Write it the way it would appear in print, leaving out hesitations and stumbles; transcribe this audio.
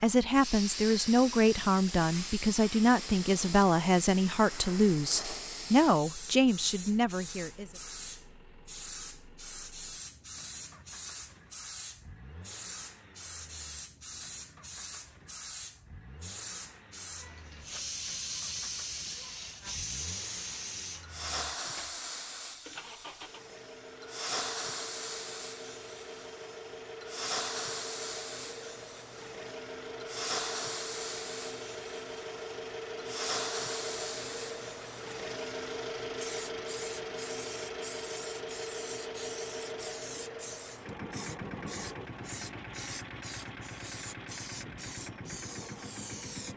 As it happens, there is no great harm done, because I do not think Isabella has any heart to lose. No, James should never hear Isabella.